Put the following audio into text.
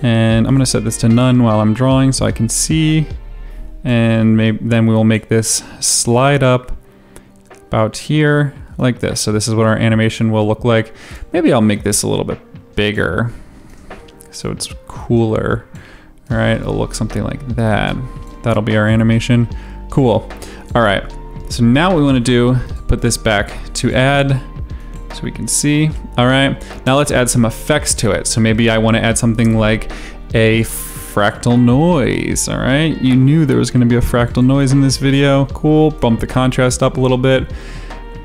And I'm going to set this to none while I'm drawing so I can see. And then we will make this slide up about here like this. So this is what our animation will look like. Maybe I'll make this a little bit bigger so it's cooler. All right, it'll look something like that. That'll be our animation. Cool. All right, so now what we want to do, put this back to add so we can see. All right, now let's add some effects to it. So maybe I want to add something like a fractal noise. All right, you knew there was going to be a fractal noise in this video. Cool, bump the contrast up a little bit.